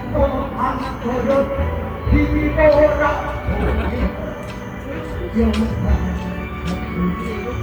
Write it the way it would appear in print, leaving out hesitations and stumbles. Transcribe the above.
(no speech)